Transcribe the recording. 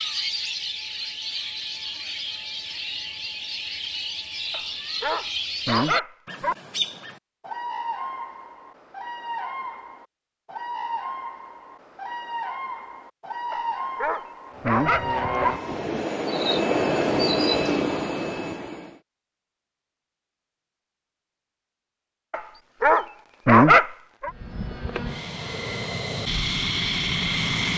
(no speech)